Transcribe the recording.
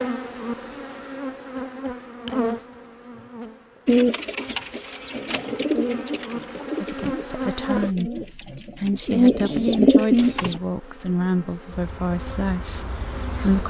It gets to the time, and she had doubly enjoyed the free walks and rambles of her forest life, from the